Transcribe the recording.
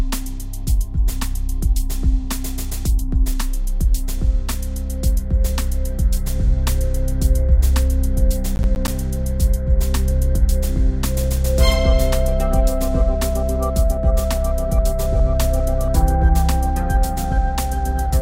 (no speech)